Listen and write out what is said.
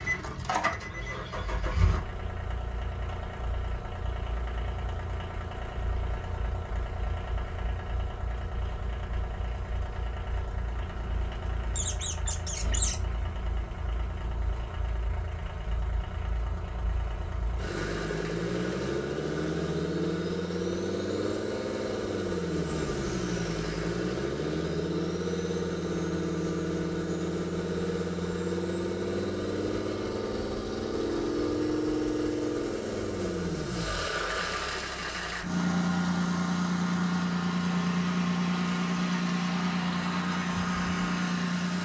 (no speech)